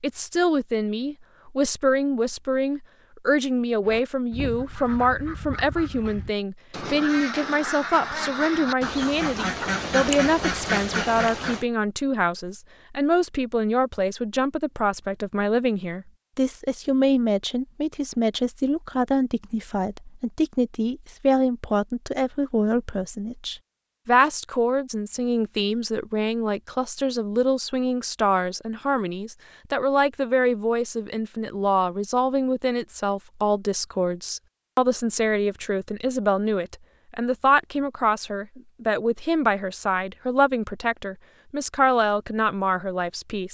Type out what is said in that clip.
It's still within me, whispering, urging me away from you, from Martin, from every human thing, bidding me give myself up, surrender my humanity. There'll be enough expense without our keeping on 2 houses, and most people in your place would jump at the prospect of my living here." This, as you may imagine, made His Majesty look rather undignified, and dignity is very important to every royal personage. Vast chords and singing themes that rang like clusters of little swinging stars, and harmonies that were like the very voice of infinite law, resolving within itself all discords. All the sincerity of truth, and Isabel knew it, and the thought came across her that with him by her side, her loving protector, Miss Carlyle could not mar her life's peace.